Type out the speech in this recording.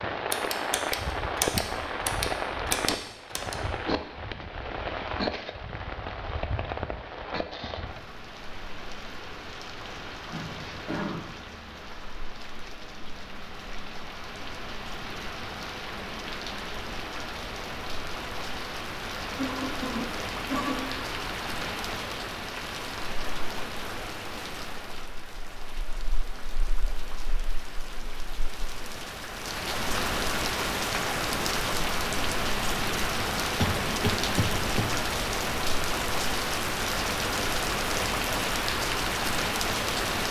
(no speech)